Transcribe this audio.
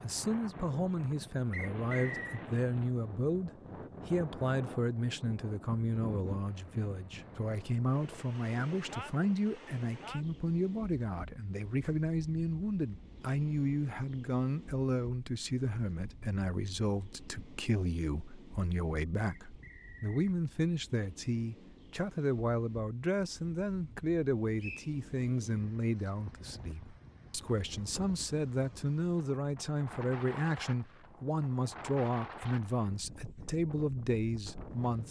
As soon as Pahom and his family arrived at their new abode, he applied for admission into the commune of a large village. So I came out from my ambush to find you, and I came upon your bodyguard, and they recognized me and wounded me. I knew you had gone alone to see the hermit, and I resolved to kill you on your way back. The women finished their tea, chatted a while about dress, and then cleared away the tea things and lay down to sleep. Question. Some said that to know the right time for every action, one must draw up in advance a table of days, months,